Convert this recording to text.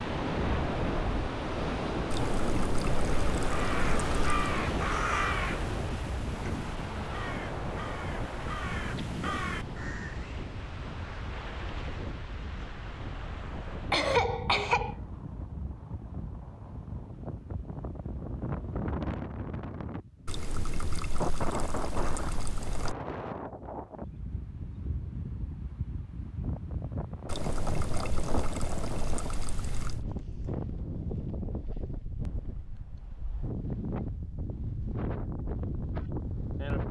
(no speech)